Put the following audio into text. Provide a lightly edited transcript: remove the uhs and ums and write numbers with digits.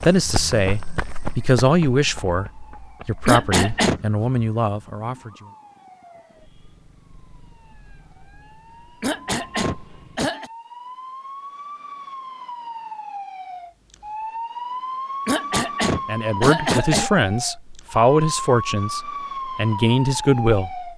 That is to say, because all you wish for, your property, and a woman you love, are offered you. And Edward, with his friends, followed his fortunes, and gained his goodwill,